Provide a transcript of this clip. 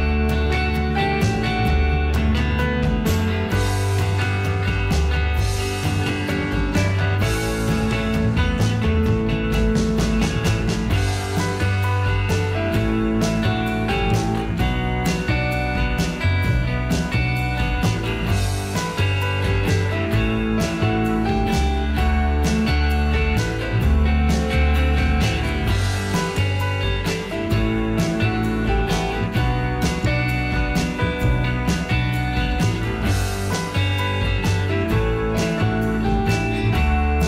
(no speech)